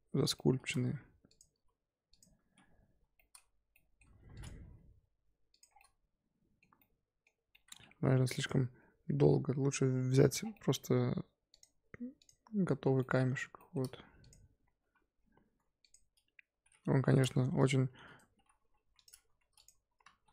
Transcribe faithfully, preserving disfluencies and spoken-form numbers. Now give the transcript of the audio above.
Заскульпчений. Наверное, слишком долго. Лучше взять просто готовый камешек. Вот. Он, конечно, очень